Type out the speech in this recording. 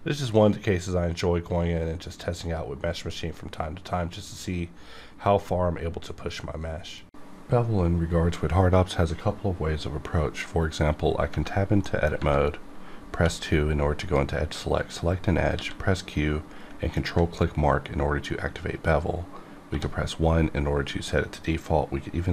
This is one of the cases I enjoy going in and just testing out with Mesh Machine from time to time just to see how far I'm able to push my mesh. Bevel in regards with Hardops has a couple of ways of approach. For example, I can tab into edit mode, press 2 in order to go into edge select, select an edge, press Q, and control click mark in order to activate bevel. We can press 1 in order to set it to default. We could even